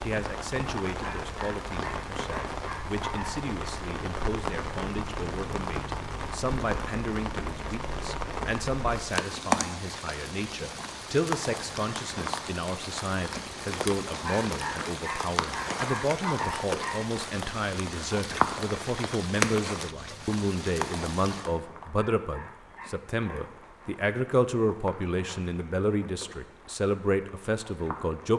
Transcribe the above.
She has accentuated those qualities of herself, which insidiously impose their bondage over her mate, some by pandering to his weakness, and some by satisfying his higher nature, till the sex consciousness in our society has grown abnormal and overpowering. At the bottom of the hall, almost entirely deserted, were the 44 members of the line. Full moon day in the month of Bhadrapad, September, the agricultural population in the Bellary district celebrate a festival called